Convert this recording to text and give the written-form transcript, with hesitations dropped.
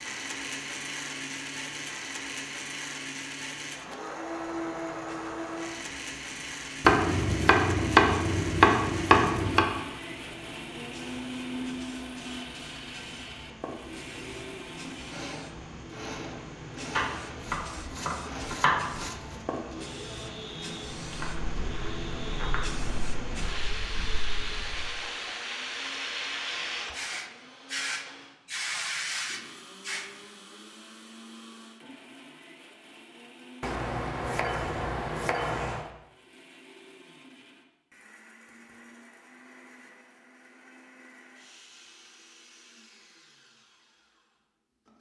(no speech)